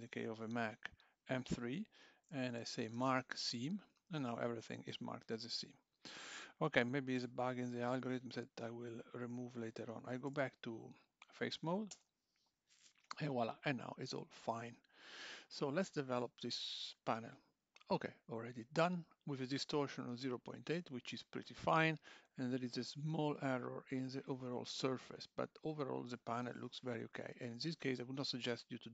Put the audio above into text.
the case of a Mac M3, and I say mark seam, and now everything is marked as a seam. Okay, maybe it's a bug in the algorithm that I will remove later on. I go back to face mode, and voila, and now it's all fine. So let's develop this panel. Okay, already done with a distortion of 0.8, which is pretty fine, and there is a small error in the overall surface, but overall the panel looks very okay. And in this case, I would not suggest you to